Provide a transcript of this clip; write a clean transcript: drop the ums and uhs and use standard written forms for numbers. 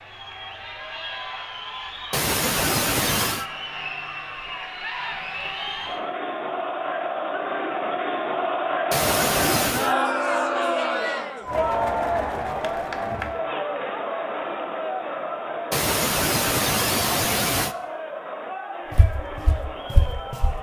(no speech)